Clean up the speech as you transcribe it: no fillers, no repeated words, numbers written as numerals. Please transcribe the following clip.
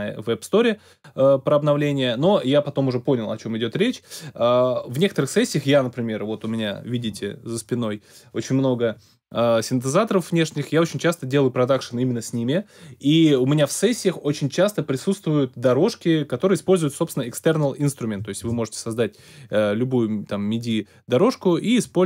в App Store про обновление, но я потом уже понял, о чем идет речь. В некоторых сессиях я, например, вот у меня, видите, за спиной очень много синтезаторов внешних, я очень часто делаю продакшн именно с ними, и у меня в сессиях очень часто присутствуют дорожки, которые используют, собственно, external instrument, то есть вы можете создать любую там MIDI-дорожку и использовать